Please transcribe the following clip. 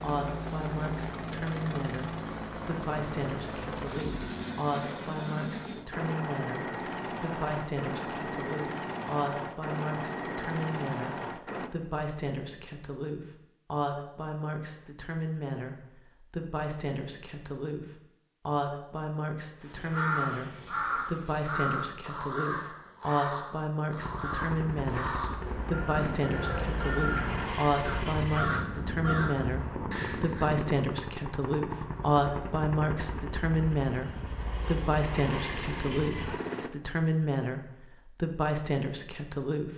Odd 5 marks, turning manner. Good bystanders, keep aloof. Odd 5 marks, turning manner. Good bystanders, kept aloof. Odd by marks, determined manner. The bystanders kept aloof. Odd by marks, determined manner. The bystanders kept aloof. Odd by marks, determined manner. The bystanders kept aloof. Odd by marks, determined manner. The bystanders kept aloof. Odd by marks, determined manner. The bystanders kept aloof. Odd by marks, determined manner. The bystanders kept aloof. Determined manner. The bystanders kept aloof.